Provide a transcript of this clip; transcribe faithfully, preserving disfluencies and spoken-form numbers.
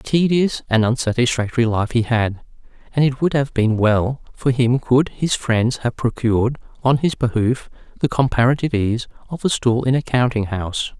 tedious and unsatisfactory life he had, and it would have been well for him could his friends have procured on his behoof the comparative ease of a stall in a counting-house.